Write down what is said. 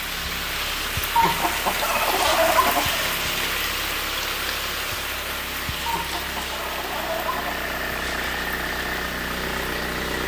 (no speech)